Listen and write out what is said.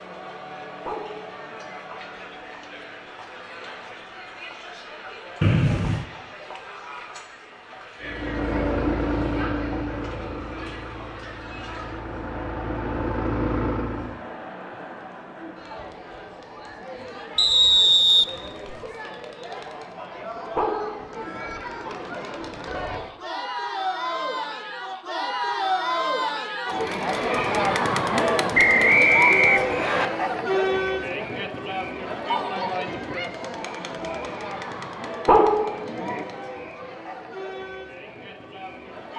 (no speech)